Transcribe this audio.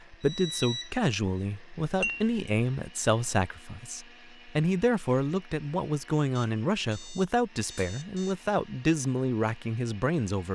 but did so casually, without any aim at self-sacrifice. And he therefore looked at what was going on in Russia without despair and without dismally racking his brains over